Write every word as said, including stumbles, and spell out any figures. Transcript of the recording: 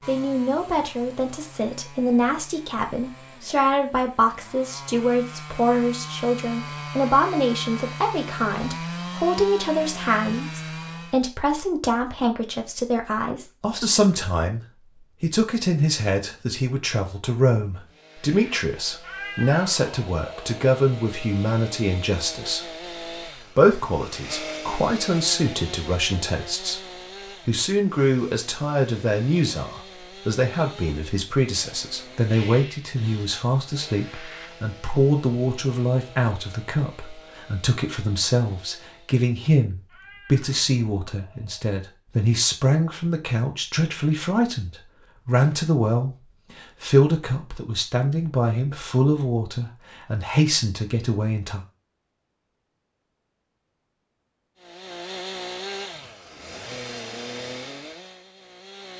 They knew no better than to sit in the nasty cabin, surrounded by boxes, stewards, porters, children, and abominations of every kind, holding each other's hands, and pressing damp handkerchiefs to their eyes. After some time, he took it in his head that he would travel to Rome. Demetrius now set to work to govern with humanity and justice, both qualities quite unsuited to Russian tastes, who soon grew as tired of their new Tsar as they had been of his predecessors. Then they waited till he was fast asleep and poured the water of life out of the cup and took it for themselves, giving him bitter seawater instead. Then he sprang from the couch, dreadfully frightened, ran to the well, filled a cup that was standing by him full of water, and hastened to get away in time.